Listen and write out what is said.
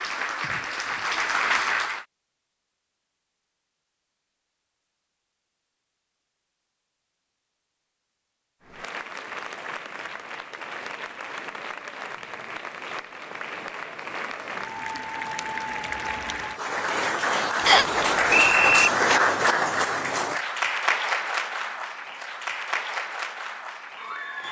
(no speech)